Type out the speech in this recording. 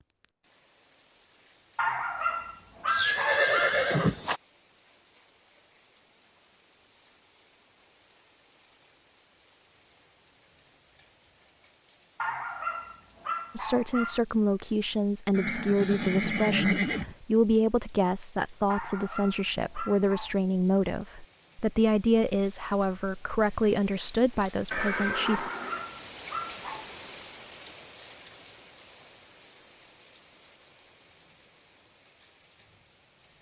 Certain circumlocutions and obscurities of expression, you will be able to guess that thoughts of the censorship were the restraining motive. That the idea is, however, correctly understood by those present,